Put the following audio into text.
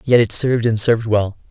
yet it served and served well.